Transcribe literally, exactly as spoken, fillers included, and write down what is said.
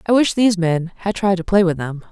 I wish these men had tried to play with them.